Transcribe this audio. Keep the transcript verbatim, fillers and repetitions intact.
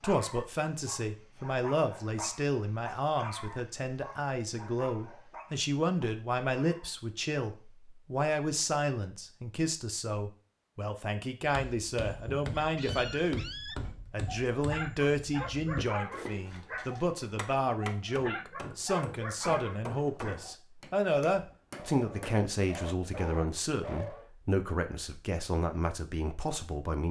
'Twas but fantasy, for my love lay still in my arms with her tender eyes aglow, and she wondered why my lips were chill, why I was silent, and kissed her so. "Well, thank ye kindly, sir, I don't mind if I do." A drivelling, dirty gin-joint fiend, the butt of the barroom joke, sunk and sodden and hopeless. Another. Seeing that the Count's age was altogether uncertain, no correctness of guess on that matter being possible by means